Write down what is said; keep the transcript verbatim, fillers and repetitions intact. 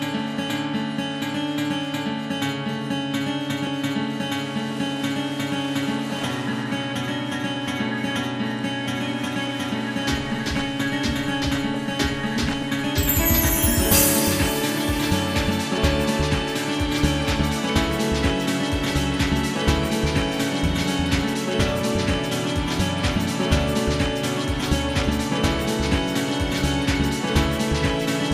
(no speech)